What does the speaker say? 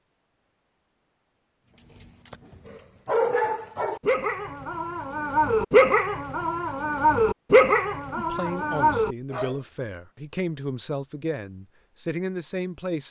Playing honesty in the bill of fare, he came to himself again, sitting in the same place